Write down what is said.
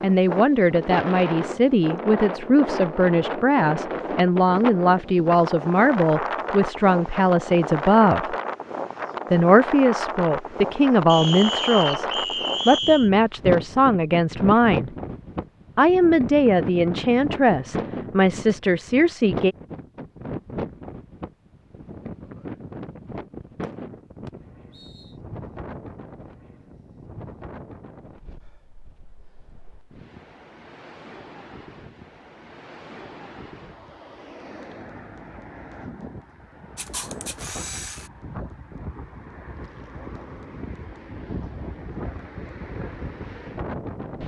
and they wondered at that mighty city with its roofs of burnished brass and long and lofty walls of marble with strong palisades above. Then Orpheus spoke, the king of all minstrels. Let them match their song against mine. I am Medea the enchantress. My sister Circe gave